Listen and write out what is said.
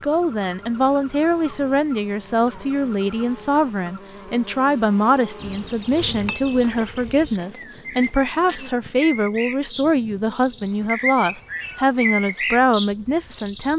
Go, then, and voluntarily surrender yourself to your lady and sovereign, and try by modesty and submission to win her forgiveness, and perhaps her favour will restore you the husband you have lost." Having on his brow a magnificent temple